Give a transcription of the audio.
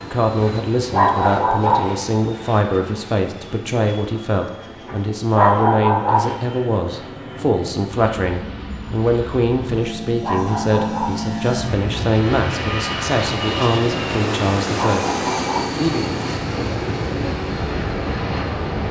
The cardinal had listened without permitting a single fibre of his face to betray what he felt, and his smile remained as it ever was, false and flattering. And when the queen finished speaking, he said: "These have just finished saying mass for the success of the armies of King Charles I. Vive!"